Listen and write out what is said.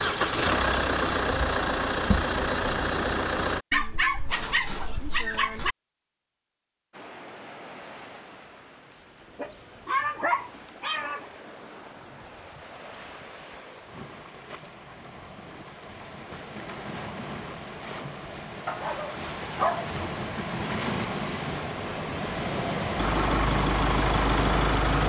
(no speech)